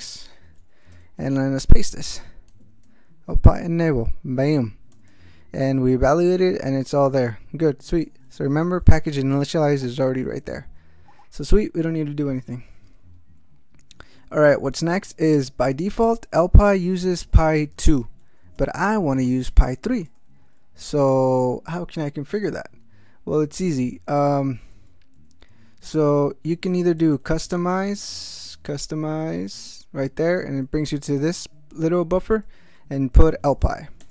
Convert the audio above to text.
X. And then let's paste this. Opa enable. Bam. And we evaluate it and it's all there. Good, sweet. So remember, package initialize is already right there. So sweet, we don't need to do anything. Alright, what's next is by default LPy uses Pi 2, but I want to use Pi 3. So how can I configure that? Well, it's easy. So you can either do customize right there, and it brings you to this little buffer, and put LPy.